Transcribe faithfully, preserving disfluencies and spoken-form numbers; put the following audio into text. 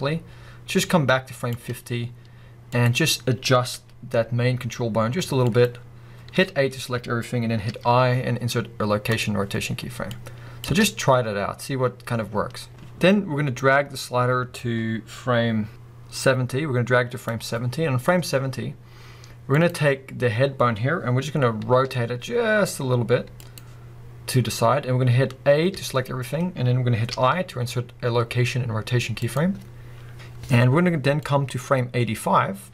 Just come back to frame fifty and just adjust that main control bar just a little bit. Hit A to select everything and then hit I and insert a location rotation keyframe. So just try that out, see what kind of works. Then we're going to drag the slider to frame seventy. We're going to drag it to frame seventy. And on frame seventy, we're going to take the head bone here and we're just going to rotate it just a little bit to the side. And we're going to hit A to select everything. And then we're going to hit I to insert a location and rotation keyframe. And we're going to then come to frame eighty-five.